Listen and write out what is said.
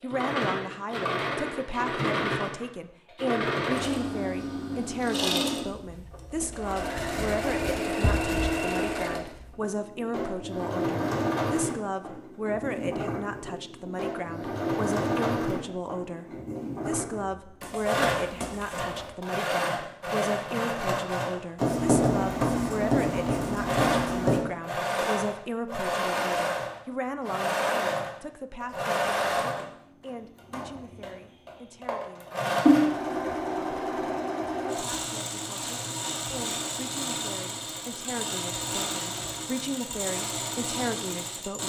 He ran along the highway, took the path he had before taken, and, reaching the ferry, interrogated the boatman. This glove, wherever it had not touched the muddy ground, was of irreproachable odor. This glove, wherever it had not touched the muddy ground, was of irreproachable odor. This glove, wherever it had not touched the muddy ground, was of irreproachable odor. This glove, wherever it had not touched the muddy ground, was of irreproachable odor. He ran along the highway, took the path he had taken, and, reaching the ferry, interrogated the boatman. Reaching the ferry, interrogated the boatman.